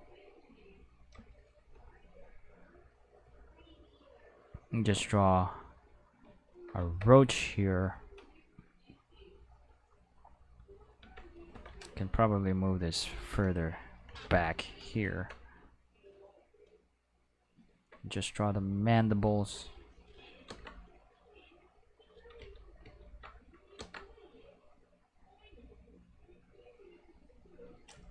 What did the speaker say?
And just draw a roach here. Can probably move this further back here. Just draw the mandibles.